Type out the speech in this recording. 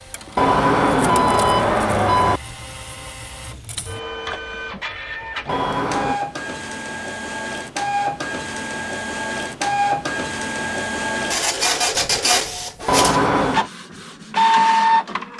(no speech)